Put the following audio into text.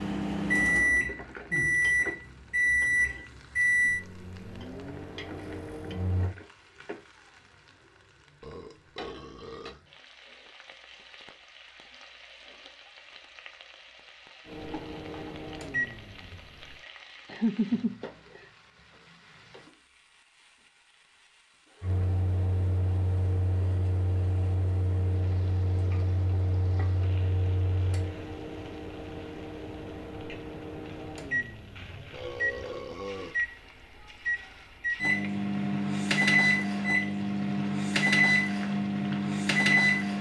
(no speech)